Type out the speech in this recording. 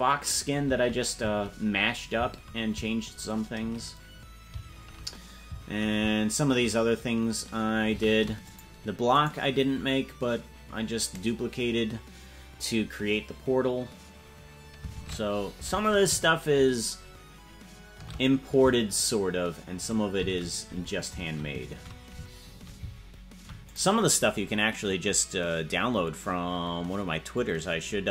fox skin that I just mashed up and changed some things. And some of these other things I did. The block I didn't make, but I just duplicated to create the portal. So some of this stuff is imported, sort of, and some of it is just handmade. Some of the stuff you can actually just download from one of my Twitters. I should